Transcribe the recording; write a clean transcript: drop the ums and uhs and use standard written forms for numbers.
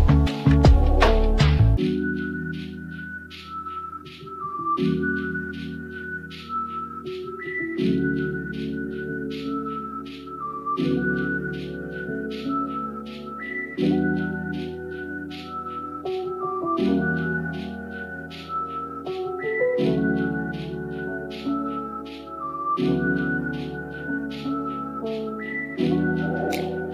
(no speech)